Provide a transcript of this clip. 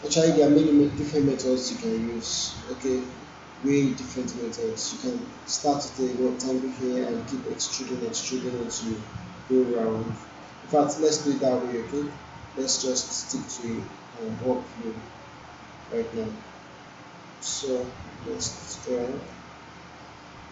Actually, there are many different methods you can use. Okay, way different methods. You can start with a rectangle here and keep extruding until you go round. In fact, let's do it that way. Okay, let's just stick to a workflow right now. So let's go.